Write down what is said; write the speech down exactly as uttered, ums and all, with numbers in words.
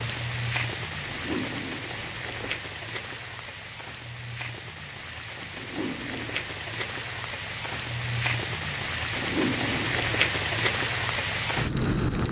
(no speech)